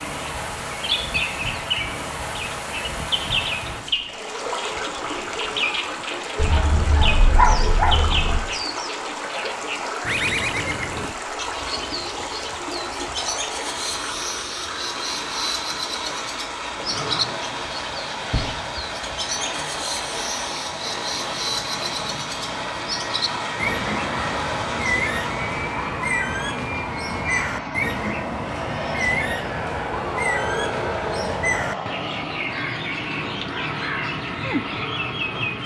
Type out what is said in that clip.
(no speech)